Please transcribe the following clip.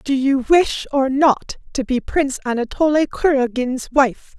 Do you wish or not to be Prince Anatoly Kuryagin's wife?